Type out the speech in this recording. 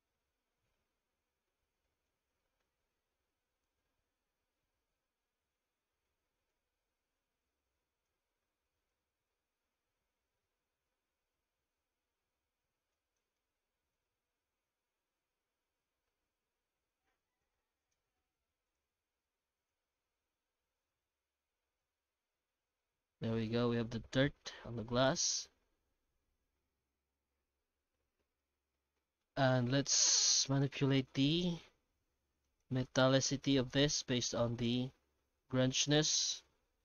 There we go, we have the dirt on the glass. And let's manipulate the metallicity of this based on the grunginess.